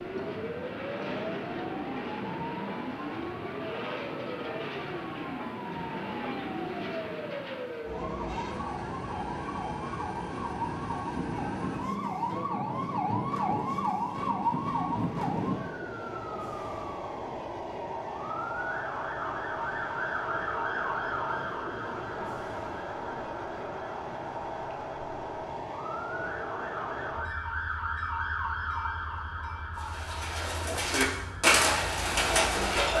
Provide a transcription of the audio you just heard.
(no speech)